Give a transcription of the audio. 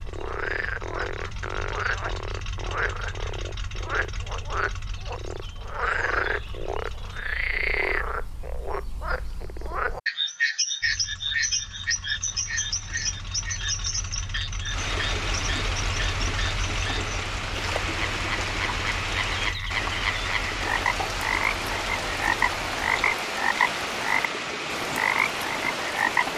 (no speech)